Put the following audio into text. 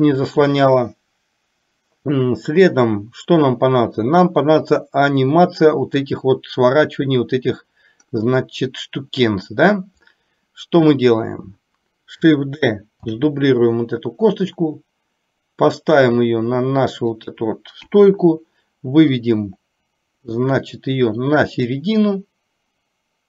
не заслоняла. Следом, что нам понадобится? Нам понадобится анимация вот этих вот сворачиваний, вот этих, значит, штукенц, да? Что мы делаем? Shift-D, сдублируем вот эту косточку, поставим ее на нашу вот эту вот стойку, выведем, значит, ее на середину.